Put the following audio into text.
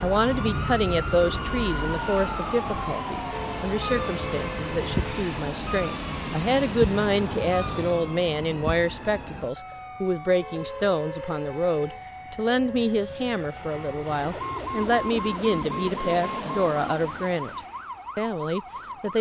I wanted to be cutting at those trees in the forest of difficulty, under circumstances that should prove my strength. I had a good mind to ask an old man in wire spectacles, who was breaking stones upon the road, to lend me his hammer for a little while, and let me begin to beat a path to Dora out of granite. Family